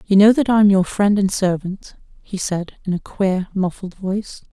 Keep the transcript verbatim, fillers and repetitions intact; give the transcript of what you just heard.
"You know that I'm your friend and servant," he said in a queer, muffled voice.